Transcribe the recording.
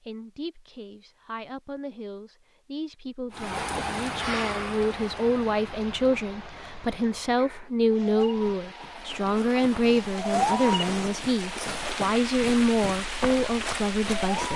In deep caves, high up on the hills, these people dwelt, and each man ruled his own wife and children, but himself knew no ruler. Stronger and braver than other men was he, wiser and more full of clever devices.